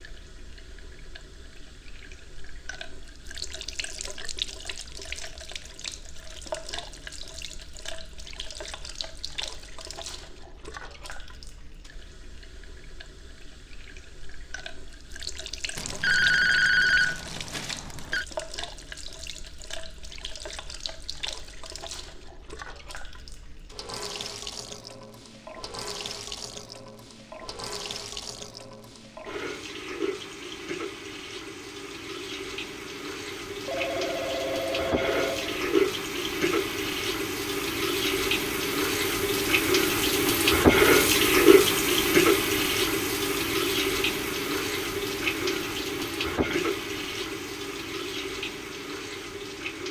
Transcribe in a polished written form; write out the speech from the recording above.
(no speech)